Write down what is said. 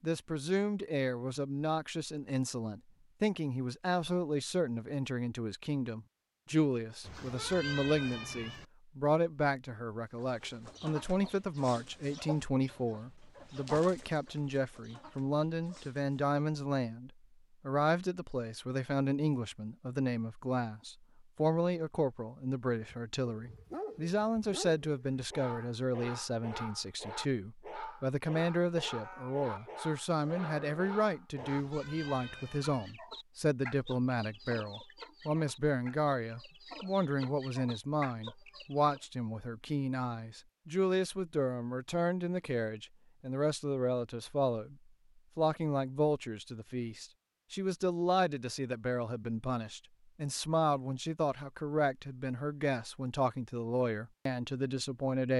This presumed heir was obnoxious and insolent, thinking he was absolutely certain of entering into his kingdom. Julius, with a certain malignancy, brought it back to her recollection. On the 25th of March, 1824, the Berwick Captain Geoffrey, from London to Van Diemen's Land, arrived at the place where they found an Englishman of the name of Glass, formerly a corporal in the British artillery. These islands are said to have been discovered as early as 1762 by the commander of the ship Aurora. Sir Simon had every right to do what he liked with his own, said the diplomatic Beryl, while Miss Berengaria, wondering what was in his mind, watched him with her keen eyes. Julius with Durham returned in the carriage, and the rest of the relatives followed, flocking like vultures to the feast. She was delighted to see that Beryl had been punished, and smiled when she thought how correct had been her guess when talking to the lawyer and to the disappointed heir.